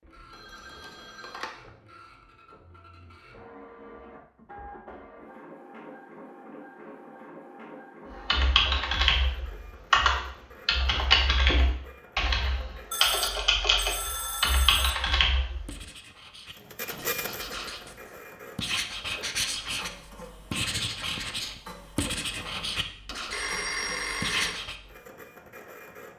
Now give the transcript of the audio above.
(no speech)